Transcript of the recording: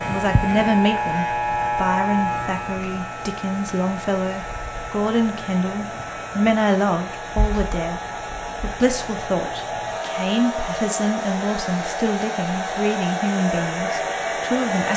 was I could never meet them. Byron, Thackeray, Dickens, Longfellow, Gordon, Kendall, the men I loved, all were dead. But blissful thought, Kane, Patterson and Lawson still living, breathing human beings, two of them